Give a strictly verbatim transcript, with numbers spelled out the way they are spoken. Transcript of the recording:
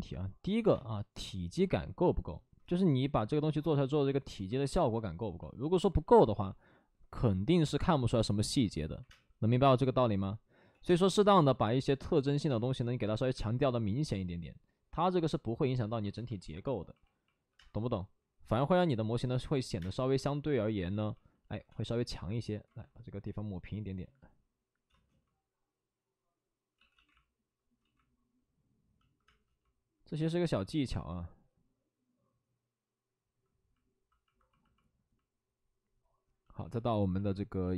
题啊。第一个啊，体积感够不够？就是你把这个东西做出来之后，这个体积的效果感够不够？如果说不够的话，肯定是看不出来什么细节的，能明白我这个道理吗？所以说，适当的把一些特征性的东西呢，你给它稍微强调的明显一点点，它这个是不会影响到你整体结构的，懂不懂？反而会让你的模型呢，会显得稍微相对而言呢，哎，会稍微强一些。来，把这个地方抹平一点点。这些是个小技巧啊。好，再到我们的这个